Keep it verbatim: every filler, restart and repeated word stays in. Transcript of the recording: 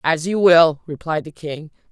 "As you will," replied the king.